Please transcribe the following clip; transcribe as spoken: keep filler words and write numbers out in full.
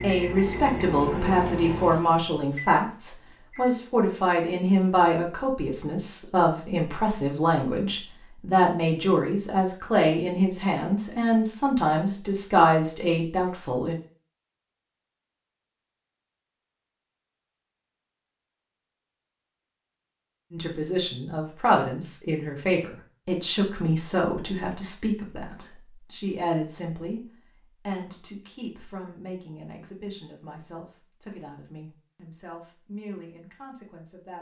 A respectable capacity for marshalling facts was fortified in him by a copiousness of impressive language that made juries as clay in his hands, and sometimes disguised a doubtful interposition of Providence in her favor. "It shook me so to have to speak of that," she added simply, "and to keep from making an exhibition of myself took it out of me." Himself, merely in consequence of that